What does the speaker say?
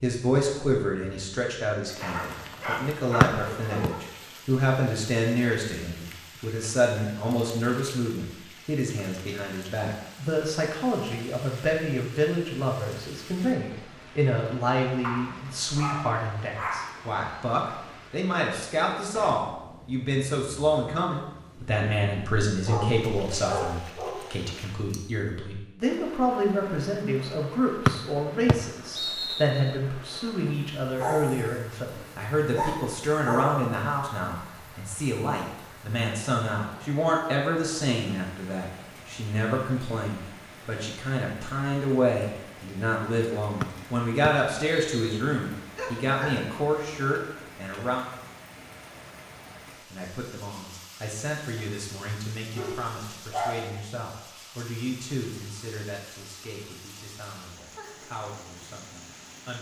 His voice quivered and he stretched out his hand. But Nikolai Parfenovitch, who happened to stand nearest to him, with a sudden, almost nervous movement, hid his hands behind his back. The psychology of a bevy of village lovers is conveyed in a lively, sweethearted dance. Why, Buck, they might have scalped us all. You've been so slow in coming. That man in prison is incapable of suffering, Katie concluded irritably. They were probably representatives of groups or races that had been pursuing each other earlier in the film. I heard the people stirring around in the house now and see a light. The man sung out. She weren't ever the same after that. She never complained, but she kind of pined away and did not live long. When we got upstairs to his room, he got me a coarse shirt and a rock, and I put them on. I sent for you this morning to make you promise to persuade yourself. Or do you too consider that to escape would be dishonorable, cowardly or something?